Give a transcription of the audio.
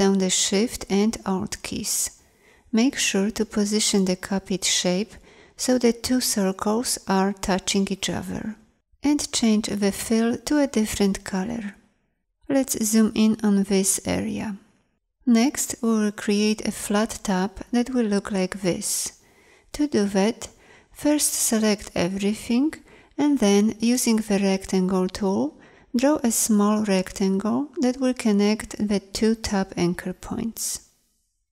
down the Shift and Alt keys. Make sure to position the copied shape so that two circles are touching each other. And change the fill to a different color. Let's zoom in on this area. Next, we will create a flat tab that will look like this. To do that, first select everything and then, using the rectangle tool, draw a small rectangle that will connect the two tab anchor points.